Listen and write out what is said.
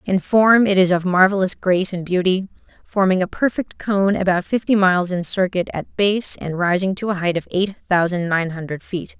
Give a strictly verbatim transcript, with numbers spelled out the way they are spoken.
In form, it is of marvelous grace and beauty, forming a perfect cone about fifty miles in circuit at base and rising to a height of eight thousand nine hundred feet.